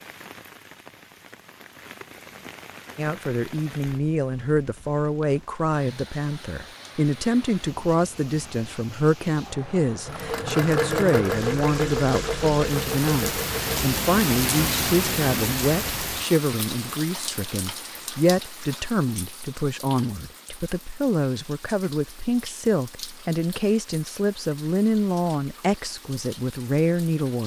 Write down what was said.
Out for their evening meal and heard the faraway cry of the panther. In attempting to cross the distance from her camp to his, she had strayed and wandered about far into the night, and finally reached his cabin wet, shivering, and grief-stricken, yet determined to push onward. But the pillows were covered with pink silk and encased in slips of linen lawn exquisite with rare needlework.